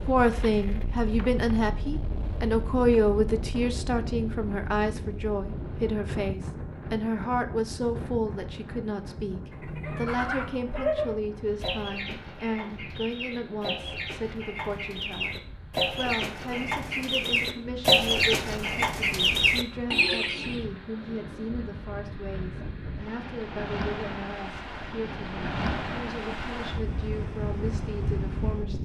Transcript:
Poor thing, have you been unhappy? And Okoyo, with the tears starting from her eyes for joy, hid her face, and her heart was so full that she could not speak. The latter came punctually to his time, and, going in at once, said to the fortune-teller, "Well, have you succeeded in the commission with which I entrusted you?" He dreamt that she, whom he had seen in the forest ways, and after about a little while appeared to him, he was of the punishment due for all misdeeds in the former state.